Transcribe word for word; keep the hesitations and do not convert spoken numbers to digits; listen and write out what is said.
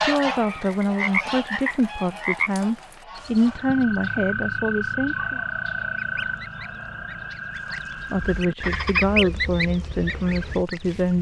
Two hours after, when I was in a slightly different part of the town, in turning my head, I saw the same creature, uttered Richard, beguiled for an instant from the thought of his own